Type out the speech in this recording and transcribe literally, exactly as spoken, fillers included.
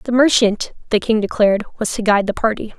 The merchant, the king declared, was to guide the party.